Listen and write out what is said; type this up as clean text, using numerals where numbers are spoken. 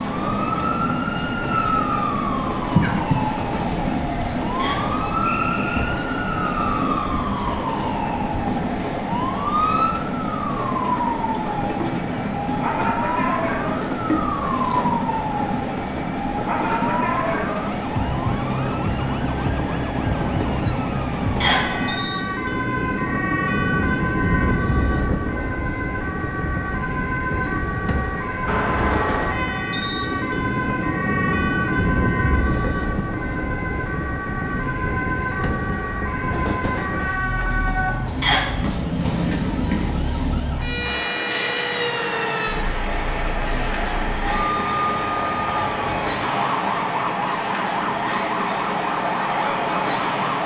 (no speech)